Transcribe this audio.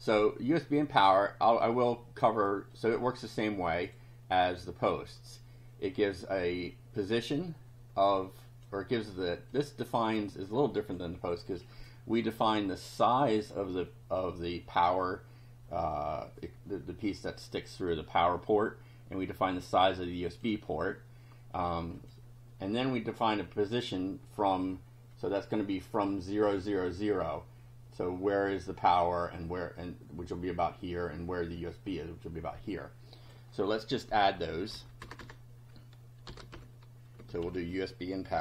So USB and power, I will cover, so it works the same way as the posts. It gives a position of, or it gives this defines, is a little different than the post because we define the size of the power, the piece that sticks through the power port, and we define the size of the USB port. And then we define a position from, so that's going to be from 0, 0, 0. So where is the power and where, and which will be about here, and where the USB is, which will be about here. So let's just add those. So we'll do USB and power.